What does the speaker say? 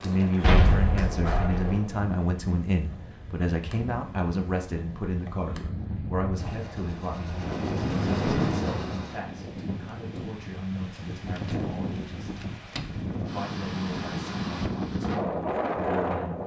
He made me wait for an answer, and in the meantime I went to an inn. But as I came out, I was arrested and put in the cart, where I was kept till they brought me home. I put myself, in fact, to a kind of torture unknown to this average of all ages. The cart led me over a seat on the opposite road, and there again